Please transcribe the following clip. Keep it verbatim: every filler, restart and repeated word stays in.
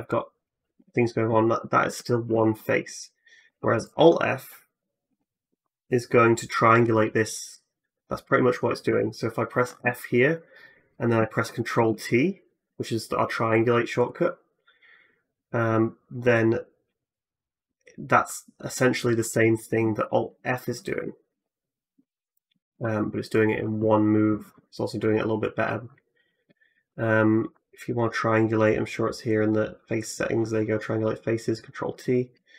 got things going on, that, that is still one face. Whereas Alt F is going to triangulate this. That's pretty much what it's doing. So if I press F here, and then I press Control T, which is our triangulate shortcut, um, then that's essentially the same thing that Alt F is doing. Um, but it's doing it in one move. It's also doing it a little bit better. Um, if you want to triangulate, I'm sure it's here in the face settings. There you go, triangulate faces, Control T.